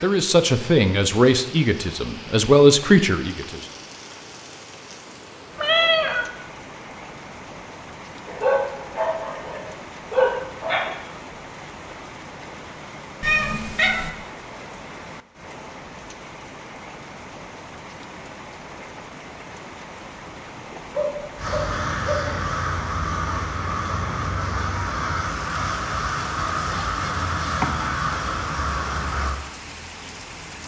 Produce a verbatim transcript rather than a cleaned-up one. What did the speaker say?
There is such a thing as race egotism, as well as creature egotism.